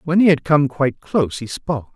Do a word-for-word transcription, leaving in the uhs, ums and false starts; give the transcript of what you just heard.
When he had come quite close, he spoke.